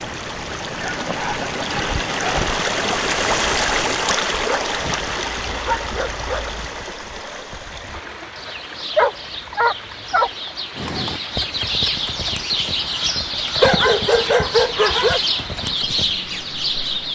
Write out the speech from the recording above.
(no speech)